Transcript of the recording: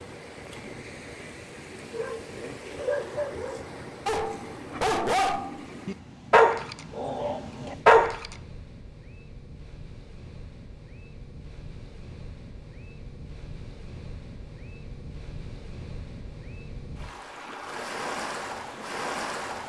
(no speech)